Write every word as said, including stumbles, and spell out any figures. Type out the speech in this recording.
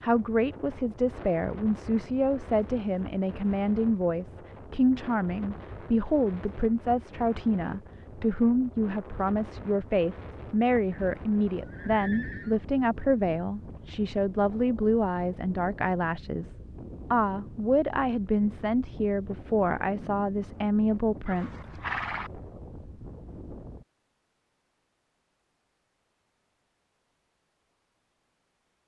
How great was his despair when Soussio said to him in a commanding voice, "King Charming, behold the Princess Troutina, to whom you have promised your faith. Marry her immediately." Then, lifting up her veil, she showed lovely blue eyes and dark eyelashes. "Ah, would I had been sent here before I saw this amiable prince."